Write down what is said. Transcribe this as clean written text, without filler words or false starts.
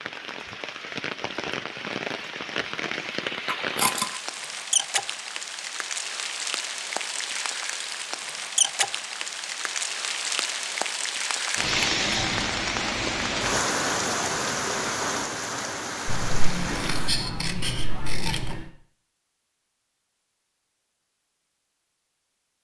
(no speech)